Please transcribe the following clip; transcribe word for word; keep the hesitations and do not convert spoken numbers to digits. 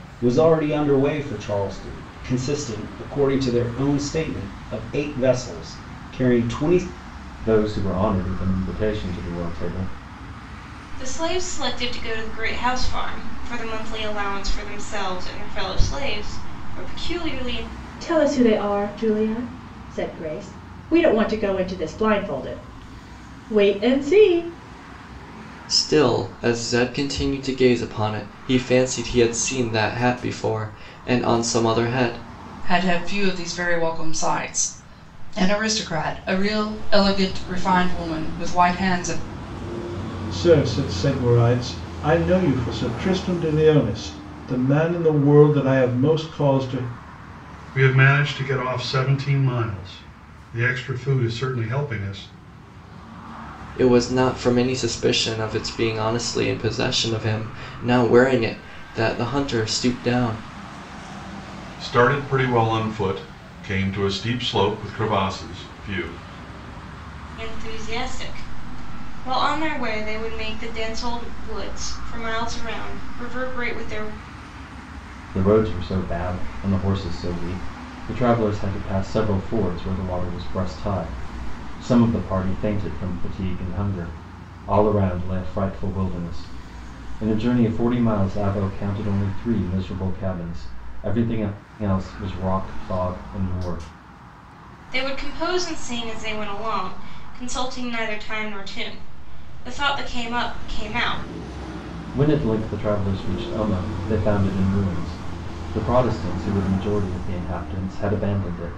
was already underway for Charleston, consisting, according to their own statement, of eight vessels carrying twenty. Those who were honored with an invitation to the royal table. The slaves selected to go to the Great House Farm for the monthly allowance for themselves and their fellow slaves were peculiarly. Tell us who they are, Julia, said Grace. We don't want to go into this blindfolded. Wait and see. Still, as Zeb continued to gaze upon it, he fancied he had seen that hat before, and on some other head. Had had few of these very welcome sights. An aristocrat, a real, elegant, refined woman, with white hands and... Sir, said Saint Morites, I know you for Sir Tristram de Leonis, the man in the world that I have most cause to... We have managed to get off seventeen miles. The extra food is certainly helping us. It was not from any suspicion of its being honestly in possession of him, now wearing it, that the hunter stooped down. Started pretty well on foot, came to a steep slope with crevasses, few. Enthusiastic. While on their way they would make the dense old woods, for miles around, reverberate with their... The roads were so bad, and the horses so weak, the travelers had to pass several fords where the water was breast high. Some of the party fainted from fatigue and hunger. All around lay a frightful wilderness. In a journey of forty miles, Avo counted only three miserable cabins. Everything else was rock, fog, and moor. They would compose and sing as they went along, consulting neither time nor tune. The thought that came up came out. When at length the travelers reached Oma, they found it in ruins. The Protestants, who were the majority of the inhabitants, had abandoned it,